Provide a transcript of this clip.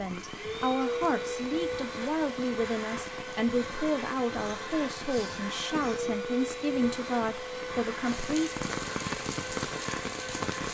our hearts leaped wildly within us, and we poured out our whole souls in shouts and thanksgiving to God for the complete